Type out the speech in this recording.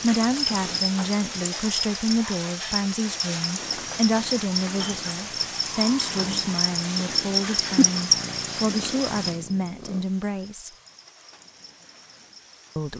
Madame Catherine gently pushed open the door of Pansy's room and ushered in the visitor, then stood smiling with folded hands while the two others met and embraced.